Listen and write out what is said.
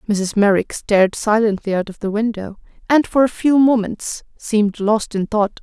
Mrs. Merrick stared silently out of the window, and for a few moments seemed lost in thought.